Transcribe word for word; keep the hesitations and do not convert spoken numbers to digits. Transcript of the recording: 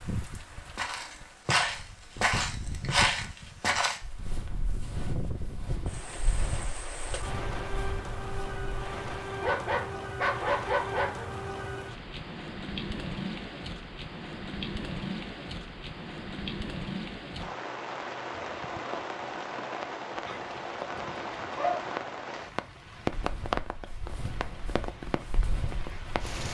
(no speech)